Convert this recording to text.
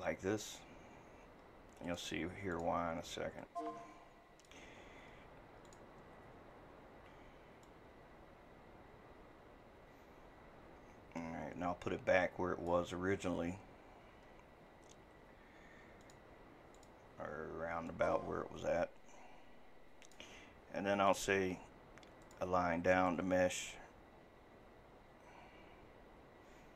like this. You'll see here why in a second. Alright, now I'll put it back where it was originally, or around about where it was at. And then I'll say align down the mesh